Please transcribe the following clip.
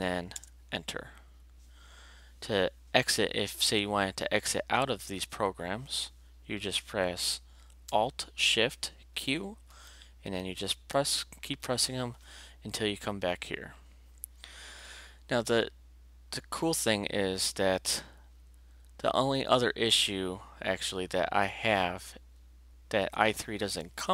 then enter. To exit, if say you wanted to exit out of these programs, you just press Alt-Shift-Q, and then you just keep pressing them until you come back here. Now the cool thing is that the only other issue actually that I have that i3 doesn't come